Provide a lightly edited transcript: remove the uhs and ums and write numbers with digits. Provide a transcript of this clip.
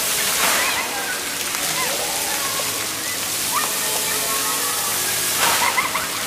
(no speech)